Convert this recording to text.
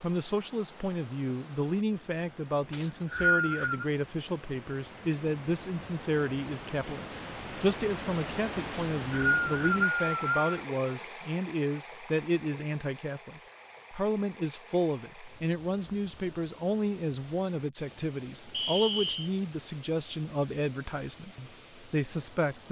From the socialist point of view, the leading fact about the insincerity of the great official papers is that this insincerity is capitalist. Just as from a Catholic point of view, the leading fact about it was, and is, that it is anti-Catholic. Parliament is full of it, and it runs newspapers only as one of its activities, all of which need the suggestion of advertisement. They suspect